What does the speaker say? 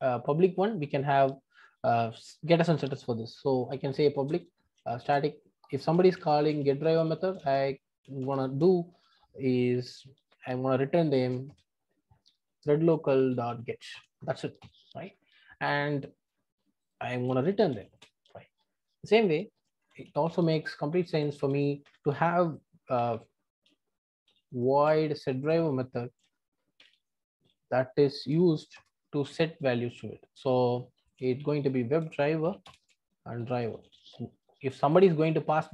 public one, we can have get-assign setters for this. So I can say public static. If somebody is calling getDriver method, I want to do is I want to return them threadlocal.get. That's it, right? And I'm going to return them, right? The same way, it also makes complete sense for me to have void setDriver method that is used to set values to it. So it's going to be WebDriver and driver. If somebody is going to pass